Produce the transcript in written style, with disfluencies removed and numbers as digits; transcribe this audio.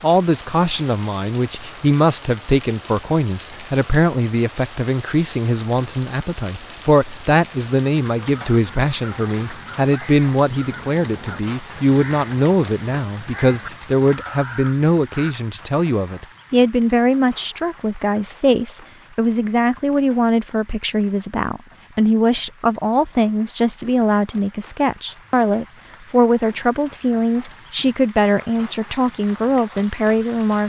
All this caution of mine, which he must have taken for coyness, had apparently the effect of increasing his wanton appetite, for that is the name I give to his passion for me. Had it been what he declared it to be, you would not know of it now, because there would have been no occasion to tell you of it." He had been very much struck with Guy's face. It was exactly what he wanted for a picture he was about, and he wished of all things just to be allowed to make a sketch. Charlotte, for with her troubled feelings she could better answer talking girls than parry the remarks